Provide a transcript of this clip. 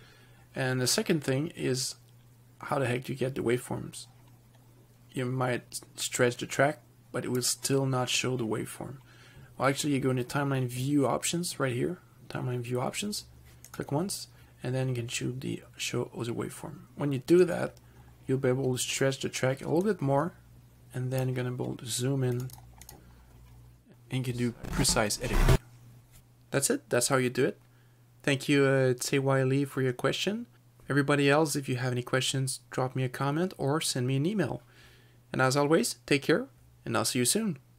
And the second thing is, how the heck do you get the waveforms? You might stretch the track, but it will still not show the waveform. Well, actually, you go into timeline view options right here, timeline view options, click once, and then you can choose the show other waveform. When you do that, you'll be able to stretch the track a little bit more, and then you're going to be able to zoom in and you can do precise editing. That's it. That's how you do it. Thank you, Tsewai for your question. Everybody else, if you have any questions, drop me a comment or send me an email. And as always, take care, and I'll see you soon.